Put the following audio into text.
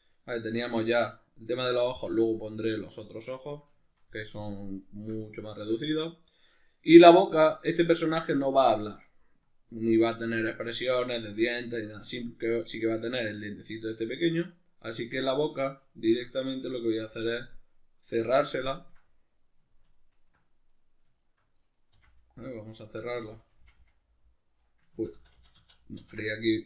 Vale, teníamos ya el tema de los ojos, luego pondré los otros ojos, que son mucho más reducidos. Y la boca, este personaje no va a hablar, ni va a tener expresiones de dientes, ni nada. Sí que va a tener el dientecito este pequeño. Así que la boca, directamente lo que voy a hacer es cerrársela. Vamos a cerrarla. Uy, no, creía que